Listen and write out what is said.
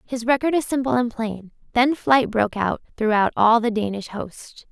His record is simple and plain. Then flight broke out throughout all the Danish host.